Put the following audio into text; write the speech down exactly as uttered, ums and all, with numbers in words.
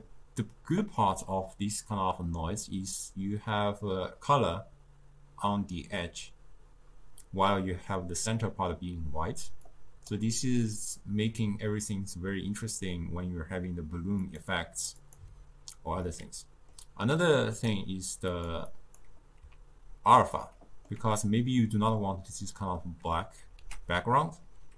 the good part of this kind of noise is you have a color on the edge while you have the center part being white. So this is making everything very interesting when you're having the balloon effects or other things. Another thing is the alpha, because maybe you do not want this kind of black background.